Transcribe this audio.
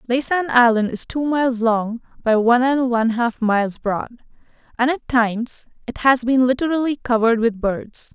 Laysan Island is 2 miles long by 1.5 miles broad, and at times it has been literally covered with birds.